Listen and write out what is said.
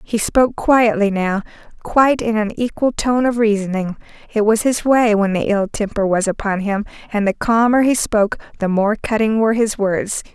He spoke quietly now, quite in an equal tone of reasoning. It was his way when the ill temper was upon him, and the calmer he spoke, the more cutting were his words.